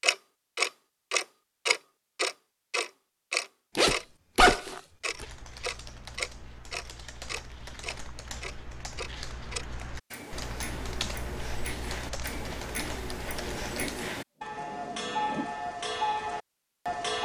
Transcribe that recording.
(no speech)